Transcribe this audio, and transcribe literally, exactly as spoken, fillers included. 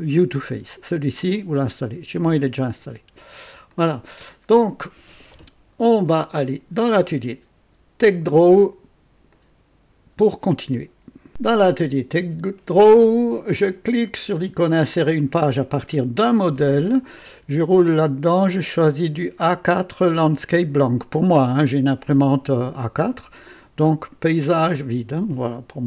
View to Face. Celui-ci, vous l'installez. Chez moi, il est déjà installé. Voilà. Donc, on va aller dans l'atelier TechDraw pour continuer. Dans l'atelier TechDraw, je clique sur l'icône insérer une page à partir d'un modèle. Je roule là-dedans, je choisis du A quatre Landscape Blank. Pour moi, hein, j'ai une imprimante A quatre, donc paysage vide. Hein, voilà, pour moi.